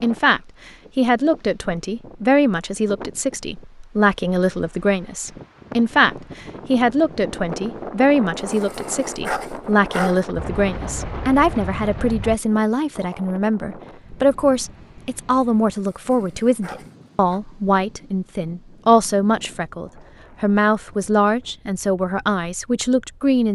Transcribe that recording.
In fact, he had looked at 20 very much as he looked at 60, lacking a little of the greyness. In fact, he had looked at 20 very much as he looked at 60, lacking a little of the greyness. And I've never had a pretty dress in my life that I can remember. But of course, it's all the more to look forward to, isn't it? Tall, white and thin, also much freckled. Her mouth was large, and so were her eyes, which looked green and